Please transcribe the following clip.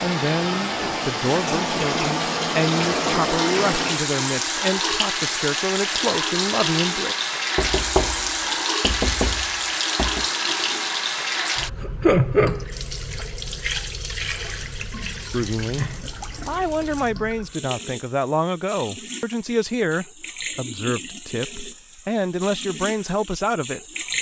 And then the door burst open, and Miss Chopper rushed into their midst and caught the Scarecrow in a close and loving embrace. Approvingly. I wonder my brains did not think of that long ago. Urgency is here, observed Tip, and unless your brains help us out of it,